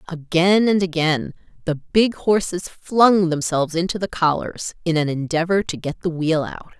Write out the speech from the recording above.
Again and again, the big horses flung themselves into the collars in an endeavor to get the wheel out.